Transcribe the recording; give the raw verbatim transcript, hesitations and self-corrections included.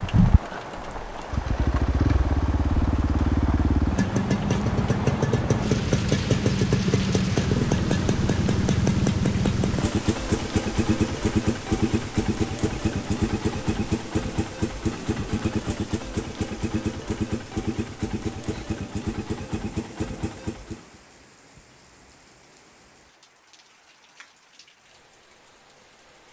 (no speech)